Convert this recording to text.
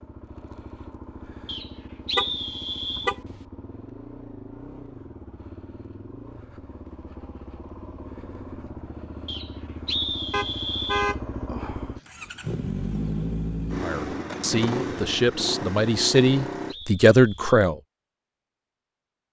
Sea, the ships, the mighty city, the gathered crowd.